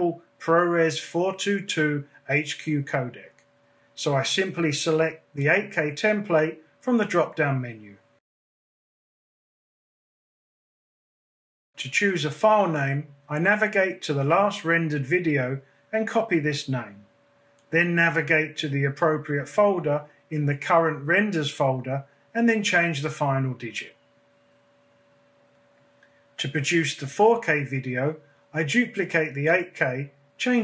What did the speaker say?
ProRes 422 HQ codec. So I simply select the 8K template from the drop-down menu. To choose a file name, I navigate to the last rendered video and copy this name. Then navigate to the appropriate folder in the current renders folder and then change the final digit. To produce the 4K video, I duplicate the 8K, change